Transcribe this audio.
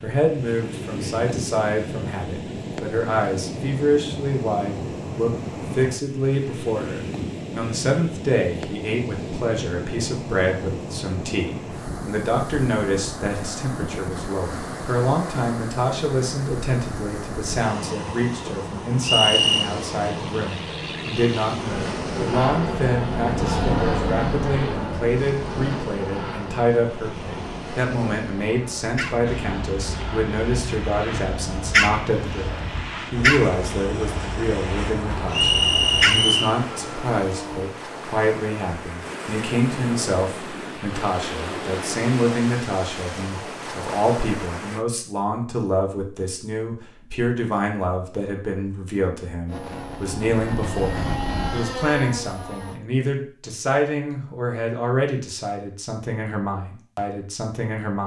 Her head moved from side to side from habit, but her eyes, feverishly wide, looked fixedly before her. On the 7th day, he ate with pleasure a piece of bread with some tea, and the doctor noticed that his temperature was lower. For a long time, Natasha listened attentively to the sounds that reached her from inside and outside the room, and did not move. The long, thin, practiced fingers rapidly plaited, replaited, and tied up her pig. At that moment, a maid sent by the Countess, who had noticed her daughter's absence, knocked at the door. He realized that it was the real living Natasha, and he was not surprised, but quietly happy. And he came to himself, Natasha, that same living Natasha, whom of all people he most longed to love with this new, pure divine love that had been revealed to him, was kneeling before him. He was planning something, and either deciding or had already decided something in her mind.